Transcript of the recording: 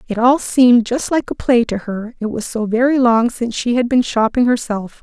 It all seemed just like a play to her. It was so very long since she had been shopping herself.